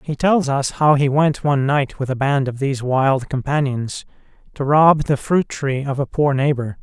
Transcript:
He tells us how he went one night with a band of these wild companions to rob the fruit tree of a poor neighbor.